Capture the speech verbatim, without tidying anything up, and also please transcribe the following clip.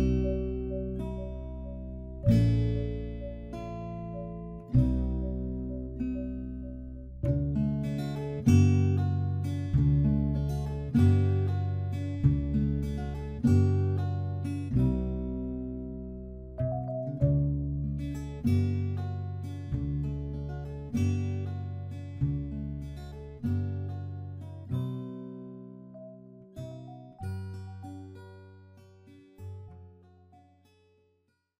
(no speech)